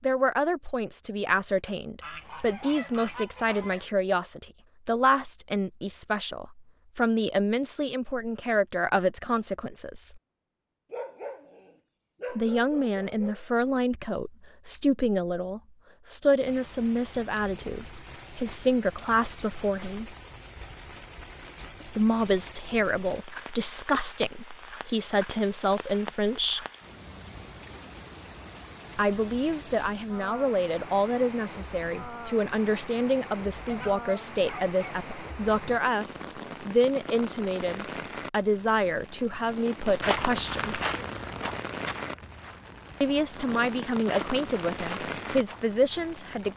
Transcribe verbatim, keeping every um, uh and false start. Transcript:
There were other points to be ascertained, but these most excited my curiosity. The last and especial, from the immensely important character of its consequences. The young man in the fur-lined coat, stooping a little, stood in a submissive attitude, his finger clasped before him. "The mob is terrible, disgusting," he said to himself in French. I believe that I have now related all that is necessary to an understanding of the sleepwalker's state at this epoch. Doctor F then intimated a desire to have me put a question. Previous to my becoming acquainted with him, his physicians had declared